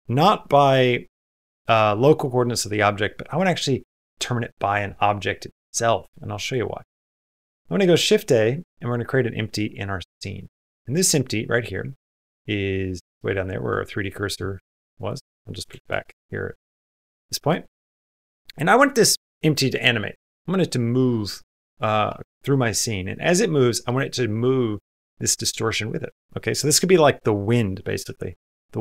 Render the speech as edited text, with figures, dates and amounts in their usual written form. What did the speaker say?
not by local coordinates of the object, but I want to actually determine it by an object itself, and I'll show you why. I'm going to go Shift A, and we're going to create an empty in our scene. And this empty right here is way down there where our 3D cursor was. I'll just put it back here at this point. And I want this empty to animate. I want it to move through my scene. And as it moves, I want it to move this distortion with it. Okay, so this could be like the wind, basically. The